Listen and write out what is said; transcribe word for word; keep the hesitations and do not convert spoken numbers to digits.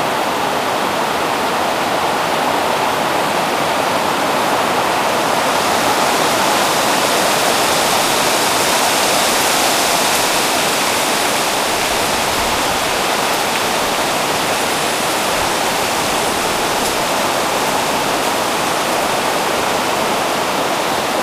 (no speech)